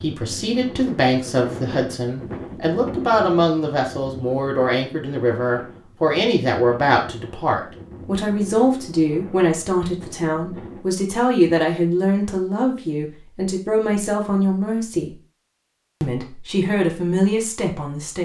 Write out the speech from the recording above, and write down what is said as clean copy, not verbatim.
He proceeded to the banks of the Hudson, and looked about among the vessels moored or anchored in the river for any that were about to depart. What I resolved to do when I started for town was to tell you that I had learned to love you and to throw myself on your mercy. She heard a familiar step on the stairs.